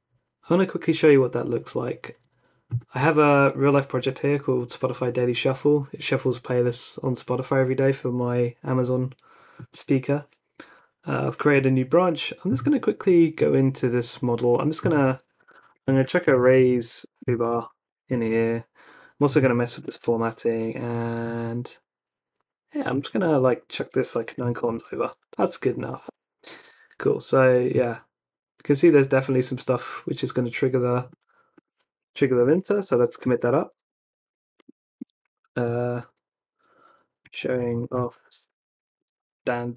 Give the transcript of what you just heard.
I'm going to quickly show you what that looks like. I have a real life project here called Spotify Daily Shuffle. It shuffles playlists on Spotify every day for my Amazon speaker. I've created a new branch. I'm just going to quickly go into this model. I'm going to check a raise foobar in here. I'm also going to mess with this formatting, and yeah, I'm just going to like chuck this like 9 columns over. That's good enough. Cool. So yeah, you can see there's definitely some stuff which is going to trigger the linter. So let's commit that up. Showing off stand